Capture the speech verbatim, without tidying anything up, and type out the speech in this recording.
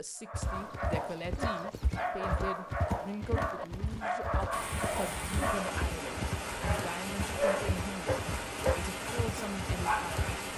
sixty decollete painted, wrinkled with leaves of Caribbean island. Diamonds printed in Hindu. It's a wholesome empire.